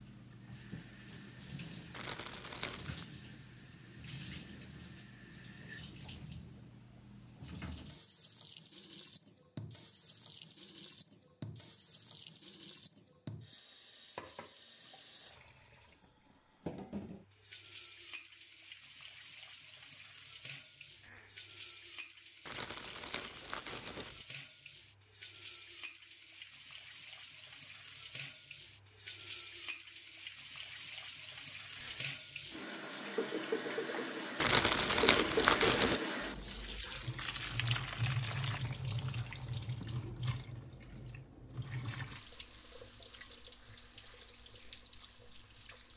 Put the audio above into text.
(no speech)